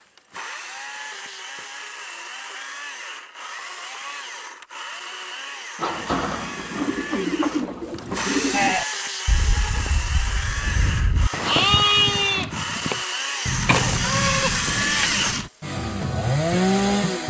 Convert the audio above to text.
(no speech)